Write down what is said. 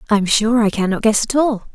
I'm sure I cannot guess at all.